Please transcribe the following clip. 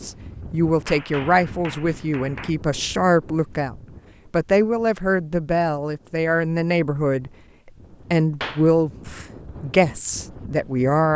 You will take your rifles with you and keep a sharp lookout. But they will have heard the bell if they are in the neighborhood and will guess that we are